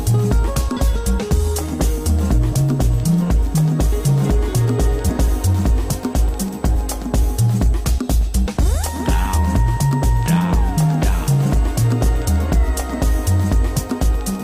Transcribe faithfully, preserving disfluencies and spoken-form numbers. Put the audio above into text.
(no speech)